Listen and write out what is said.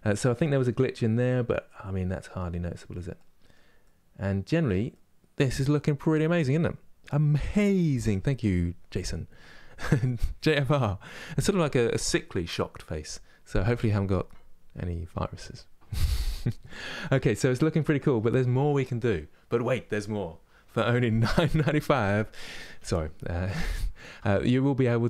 So I think there was a glitch in there, but I mean, that's hardly noticeable, is it? And generally, this is looking pretty amazing, isn't it? Amazing. Thank you, Jason. JFR. It's sort of like a sickly shocked face. So hopefully you haven't got any viruses. Okay, so it's looking pretty cool, but there's more we can do. But wait, there's more. For only $9.95, sorry, you will be able